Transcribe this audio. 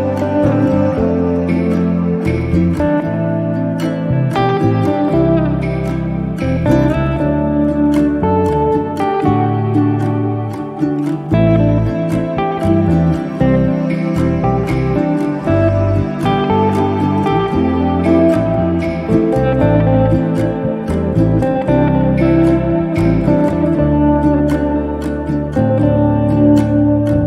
(no speech)